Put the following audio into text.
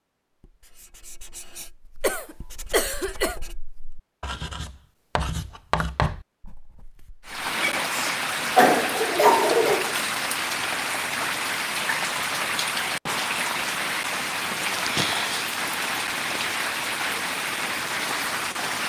(no speech)